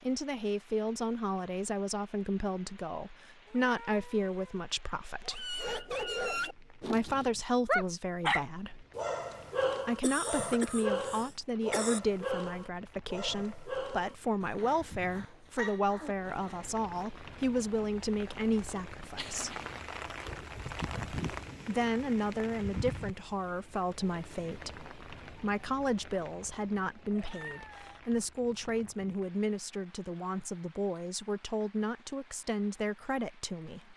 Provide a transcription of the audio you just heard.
Into the hayfields on holidays I was often compelled to go, not, I fear, with much profit. My father's health was very bad. I cannot bethink me of aught that he ever did for my gratification, but for my welfare, for the welfare of us all, he was willing to make any sacrifice. Then another and a different horror fell to my fate. My college bills had not been paid, and the school tradesmen who administered to the wants of the boys were told not to extend their credit to me,